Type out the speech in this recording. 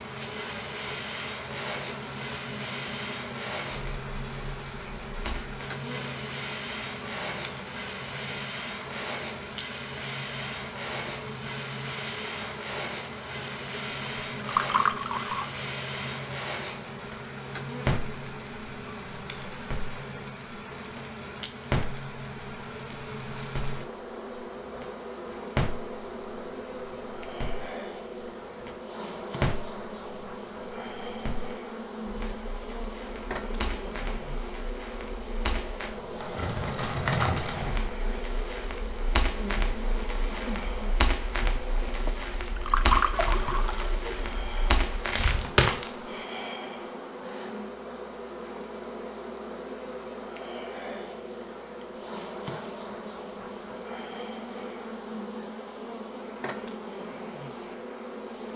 (no speech)